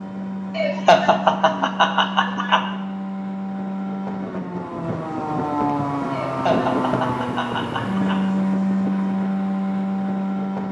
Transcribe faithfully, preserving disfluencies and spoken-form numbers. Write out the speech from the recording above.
(no speech)